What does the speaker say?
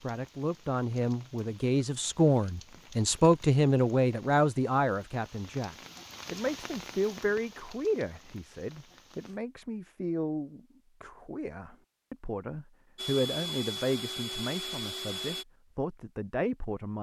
Braddock looked on him with a gaze of scorn and spoke to him in a way that roused the ire of Captain Jack. "It makes me feel very queer," he said. "It makes me feel queer." Porter, who had only the vaguest information on the subject, thought that the day porter might